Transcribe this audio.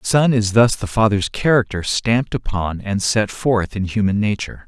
Son is thus the Father's character stamped upon and set forth in human nature.